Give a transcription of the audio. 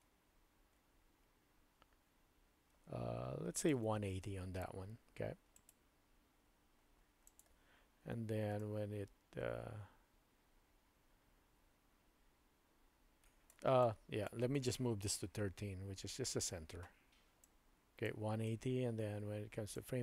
Let's say 180 on that one. Okay. And then when it yeah, let me just move this to 13, which is just a center. Okay, 180, and then when it comes to frame